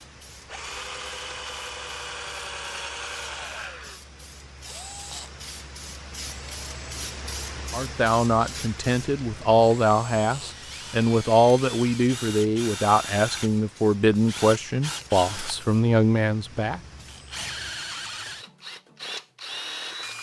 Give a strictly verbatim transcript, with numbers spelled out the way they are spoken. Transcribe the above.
Art thou not contented with all thou hast, and with all that we do for thee, without asking the forbidden question? Cloths from the young man's back.